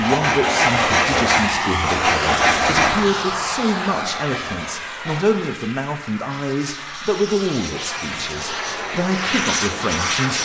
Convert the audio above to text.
beyond which some prodigious mystery had occurred, it appeared with so much eloquence, not only of the mouth and eyes, but with all its features, that I could not refrain from